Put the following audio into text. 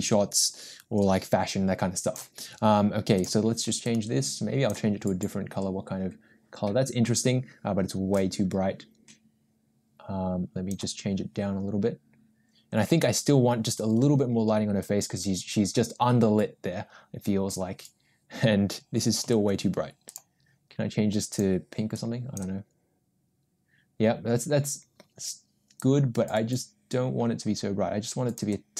shots or like fashion, that kind of stuff. Okay, so let's just change this. Maybe I'll change it to a different color. What kind of color? That's interesting, but it's way too bright. Let me just change it down a little bit. And I think I still want just a little bit more lighting on her face because she's just underlit there, it feels like. And this is still way too bright. Can I change this to pink or something? I don't know. Yeah, that's good, but I just don't want it to be so bright. I just want it to be a